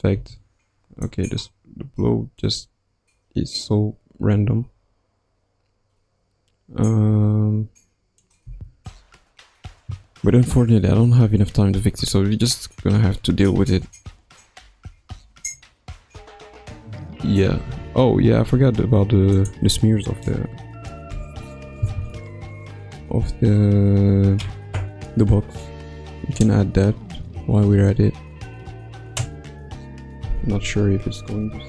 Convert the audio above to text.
effect. Okay, the blow just is so random. But unfortunately I don't have enough time to fix it, so we're just gonna have to deal with it. Yeah. Oh yeah, I forgot about the smears of the box. We can add that while we're at it. Not sure if it's going to